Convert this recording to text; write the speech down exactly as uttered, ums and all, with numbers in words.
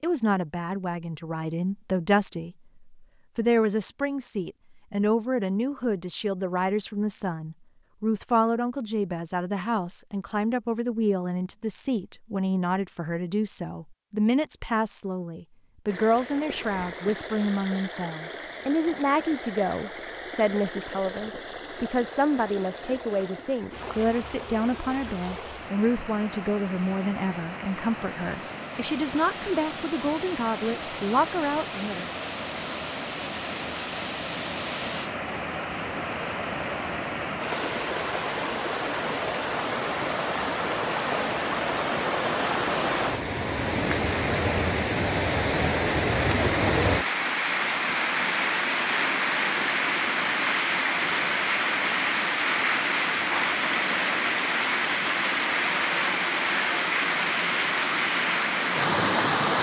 It was not a bad wagon to ride in, though dusty, for there was a spring seat, and over it a new hood to shield the riders from the sun. Ruth followed Uncle Jabez out of the house and climbed up over the wheel and into the seat when he nodded for her to do so. The minutes passed slowly, the girls in their shrouds whispering among themselves. "And isn't Maggie to go?" said Missus Tulliver, "because somebody must take away the things." They let her sit down upon her bed, and Ruth wanted to go to her more than ever and comfort her. "If she does not come back with the golden goblet, lock her out and let her."